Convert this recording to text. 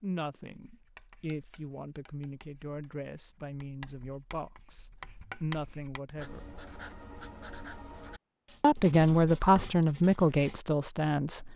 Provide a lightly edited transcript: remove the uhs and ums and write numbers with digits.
Nothing. If you want to communicate your address by means of your box. Nothing whatever. Stopped again where the postern of Micklegate still stands.